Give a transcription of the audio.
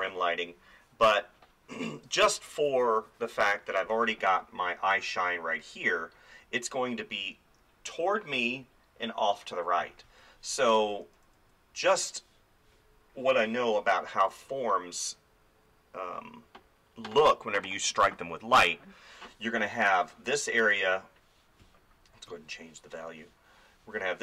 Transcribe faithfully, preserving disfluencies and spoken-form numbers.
rim lighting, but just for the fact that I've already got my eye shine right here, it's going to be toward me and off to the right. So just what I know about how forms um, look whenever you strike them with light, you're going to have this area, let's go ahead and change the value, we're going to have